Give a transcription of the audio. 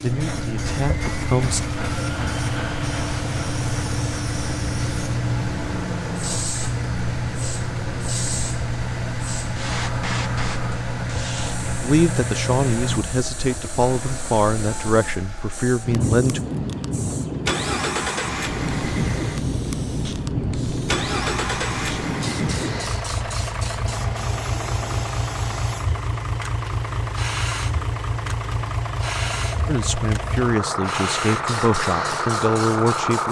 Wenn du hierher kommst. Believed that the Shawnees would hesitate to follow them far in that direction for fear of being led into. And swam furiously to escape from bow shot from Delaware War Chief